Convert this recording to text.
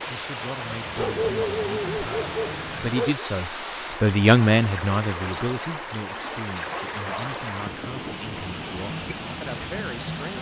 But he did so, though the young man had neither the ability nor experience to earn anything like half the income to offer. But a very strange